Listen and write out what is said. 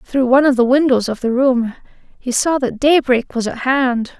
Through one of the windows of the room, he saw that daybreak was at hand.